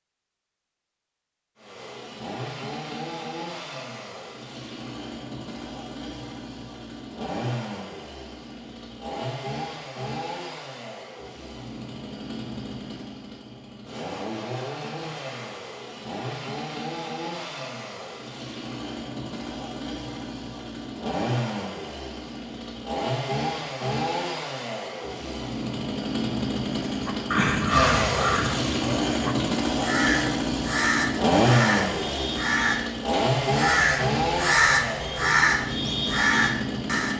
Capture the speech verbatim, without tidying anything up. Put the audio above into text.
(no speech)